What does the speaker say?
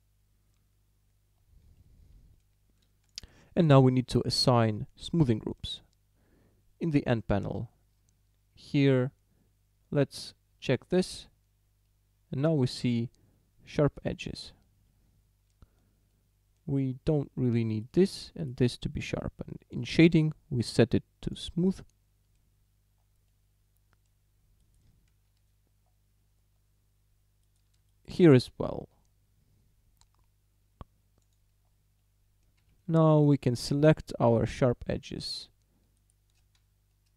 And now we need to assign smoothing groups. In the end panel here, let's check this. And now we see sharp edges. We don't really need this and this to be sharp. And in shading, we set it to smooth. Here as well. Now we can select our sharp edges